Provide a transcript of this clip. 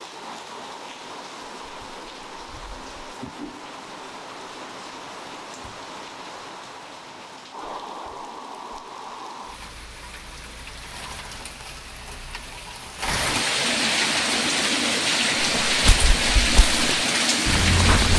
(no speech)